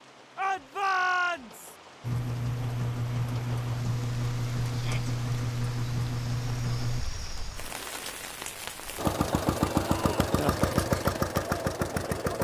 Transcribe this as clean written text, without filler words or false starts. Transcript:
Advance!